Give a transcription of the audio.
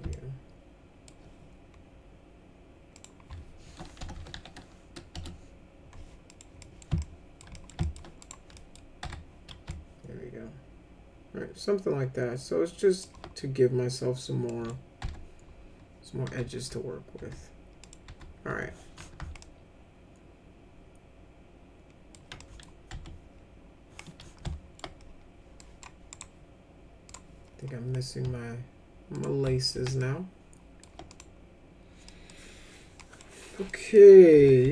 here. There we go. All right, something like that. So it's just to give myself some more edges to work with. All right. I think I'm missing my laces now. Okay.